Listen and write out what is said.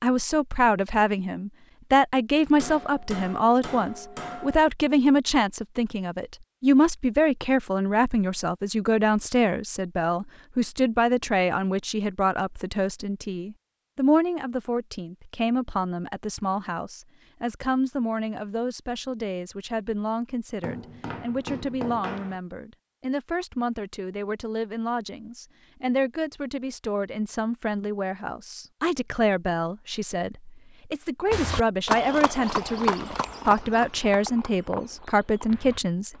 I was so proud of having him that I gave myself up to him all at once, without giving him a chance of thinking of it." "You must be very careful in wrapping yourself as you go downstairs," said Belle, who stood by the tray on which she had brought up the toast and tea. The morning of the 14th came upon them at the Small House, as comes the morning of those special days which have been long considered, and which are to be long remembered. In the first month or two they were to live in lodgings, and their goods were to be stored in some friendly warehouse. "I declare, Belle," she said, "it's the greatest rubbish I ever attempted to read. Talked about chairs and tables, carpets and kitchens,